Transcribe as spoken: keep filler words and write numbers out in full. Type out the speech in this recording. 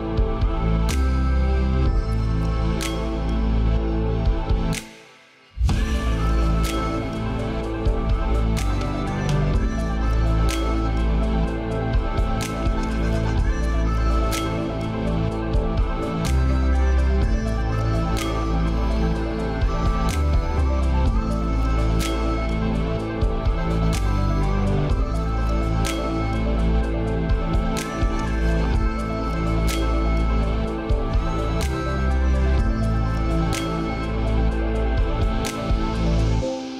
(no speech)